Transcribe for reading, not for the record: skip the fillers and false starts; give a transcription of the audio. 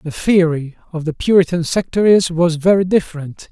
The theory of the Puritan sectaries was very different.